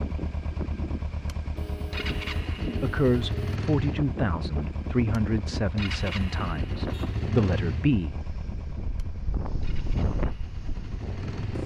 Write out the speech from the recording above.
occurs 42,377 times. The letter B